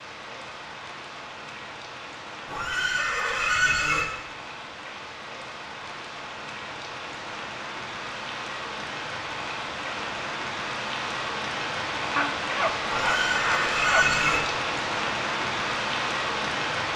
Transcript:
(no speech)